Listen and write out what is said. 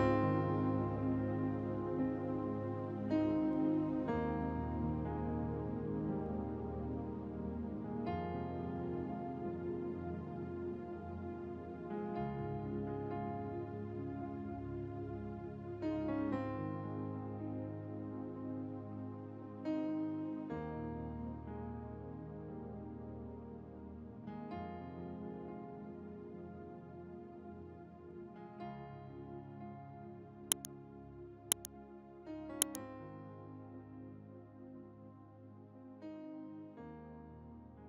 (no speech)